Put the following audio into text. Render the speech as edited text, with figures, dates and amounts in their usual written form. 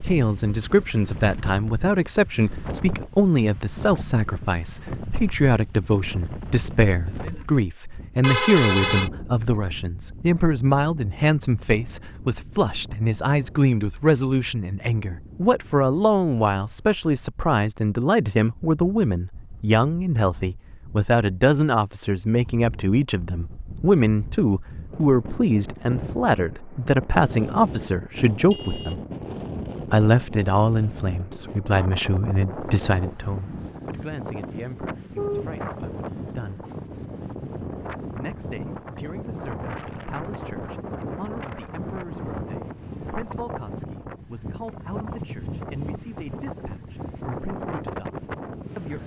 Tales and descriptions of that time, without exception, speak only of the self-sacrifice, patriotic devotion, despair, grief, and the heroism of the Russians. The Emperor's mild and handsome face was flushed and his eyes gleamed with resolution and anger. What for a long while specially surprised and delighted him were the women, young and healthy, without a dozen officers making up to each of them. Women, too, who were pleased and flattered that a passing officer should joke with them. "I left it all in flames," replied Michaud in a decided tone. But glancing at the Emperor, he was frightened by what he had done. Next day, during the service at the palace church, in honor of the Emperor's birthday, Prince Volkonsky was called out of the church and received a dispatch from Prince Kutuzov. "Of your